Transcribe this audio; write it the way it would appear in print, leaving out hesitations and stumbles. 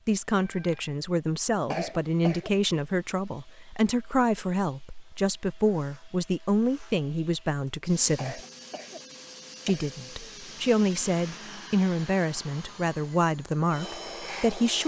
These contradictions were themselves but an indication of her trouble, and her cry for help just before was the only thing he was bound to consider. She didn't. She only said, in her embarrassment rather wide of the mark, that he should